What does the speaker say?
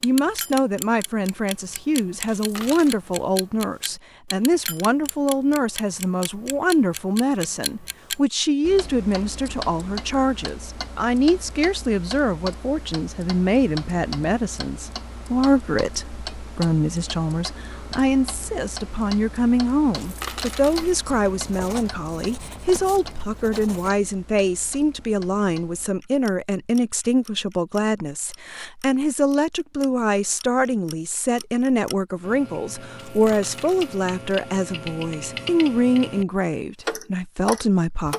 You must know that my friend Frances Hughes has a wonderful old nurse, and this wonderful old nurse has the most wonderful medicine, which she used to administer to all her charges. I need scarcely observe what fortunes have been made in patent medicines. "Margaret," groaned Mrs. Chalmers, "I insist upon your coming home." But though his cry was melancholy, his old puckered and wizened face seemed to be aligned with some inner and inextinguishable gladness, and his electric blue eyes, startlingly set in a network of wrinkles, were as full of laughter as a boy's. "Ring engraved," and I felt in my pocket.